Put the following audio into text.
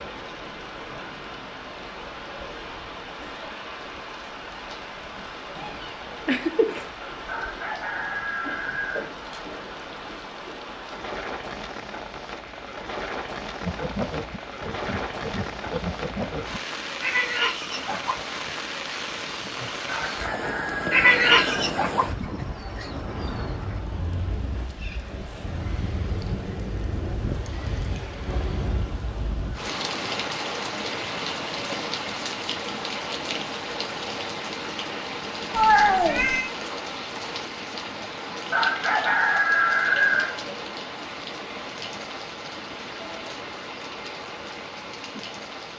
(no speech)